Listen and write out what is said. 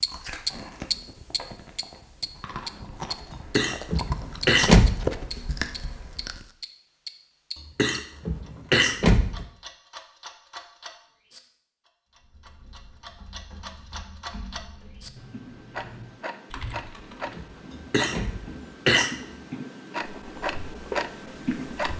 (no speech)